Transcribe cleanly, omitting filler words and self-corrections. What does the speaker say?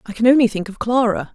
I can only think of Clara.